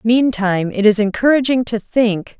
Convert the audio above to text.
Meantime, it is encouraging to think